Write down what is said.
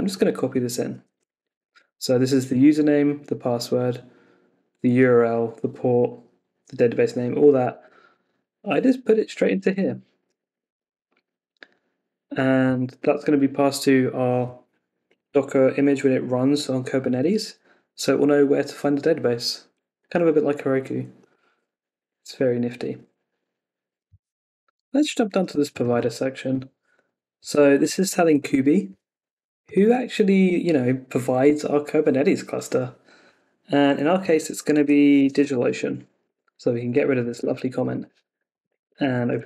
I'm just going to copy this in. So this is the username, the password, the URL, the port, the database name, all that. I just put it straight into here. And that's going to be passed to our Docker image when it runs on Kubernetes, so it will know where to find the database. Kind of a bit like Heroku. It's very nifty. Let's jump down to this provider section. So this is telling Kubi who actually, provides our Kubernetes cluster. And in our case, it's going to be DigitalOcean. So we can get rid of this lovely comment and open